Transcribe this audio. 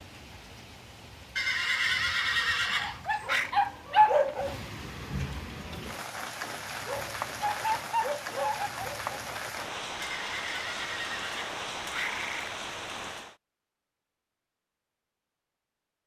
(no speech)